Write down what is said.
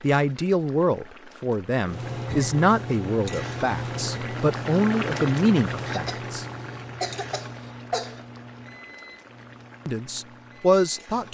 The ideal world, for them, is not a world of facts, but only of the meaning of facts. Was thought